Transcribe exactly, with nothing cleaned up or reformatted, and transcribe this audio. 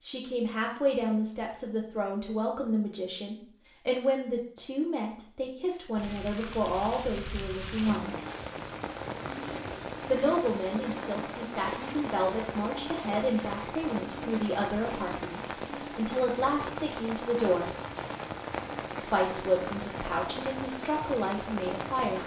She came half way down the steps of the throne to welcome the magician, and when the two met they kissed one another before all those who were looking on. The noblemen in silks and satins and velvets marched ahead, and back they went through the other apartments, until at last they came to the door. Spicewood from his pouch, and then he struck a light and made a fire.